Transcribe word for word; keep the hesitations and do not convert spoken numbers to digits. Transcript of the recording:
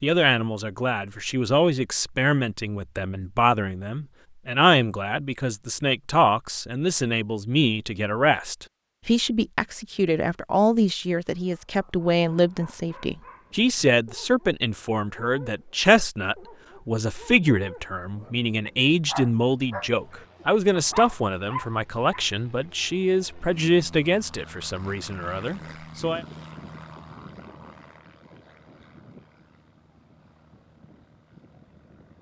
The other animals are glad, for she was always experimenting with them and bothering them, and I am glad because the snake talks, and this enables me to get a rest. He should be executed after all these years that he has kept away and lived in safety. She said the serpent informed her that chestnut was a figurative term, meaning an aged and moldy joke. I was going to stuff one of them for my collection, but she is prejudiced against it for some reason or other, so I...